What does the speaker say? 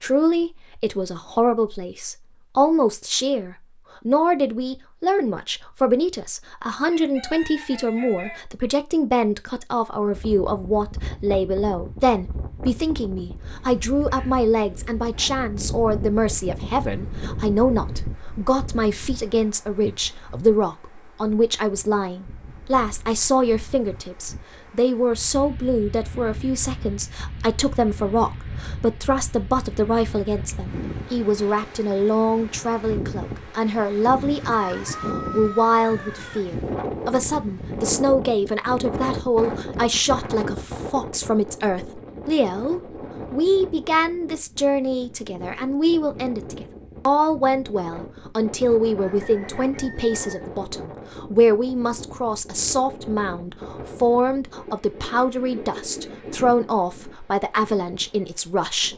Truly, it was a horrible place, almost sheer. Nor did we learn much, for beneath us, 120 feet or more, the projecting bend cut off our view of what lay below. Then, bethinking me, I drew up my legs, and by chance, or the mercy of Heaven, I know not, got my feet against a ridge of the rock on which I was lying. Last I saw your fingertips. They were so blue that for a few seconds I took them for rock, but thrust the butt of the rifle against them. He was wrapped in a long travelling cloak, and her lovely eyes were wild with fear. Of a sudden the snow gave, and out of that hole I shot like a fox from its earth. Leo, we began this journey together, and we will end it together. All went well until we were within 20 paces of the bottom, where we must cross a soft mound formed of the powdery dust thrown off by the avalanche in its rush.